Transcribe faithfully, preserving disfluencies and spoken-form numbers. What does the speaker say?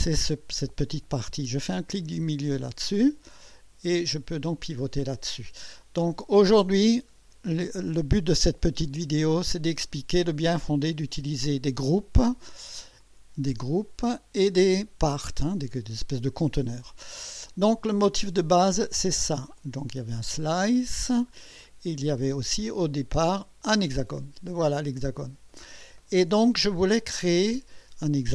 c'est ce, cette petite partie. Je fais un clic du milieu là-dessus et je peux donc pivoter là-dessus. Donc aujourd'hui, le, le but de cette petite vidéo, c'est d'expliquer le bien fondé d'utiliser des groupes, des groupes et des parts, hein, des, des espèces de conteneurs. Donc le motif de base, c'est ça. Donc il y avait un slice, et il y avait aussi au départ un hexagone. Voilà l'hexagone. Et donc je voulais créer un hexagone.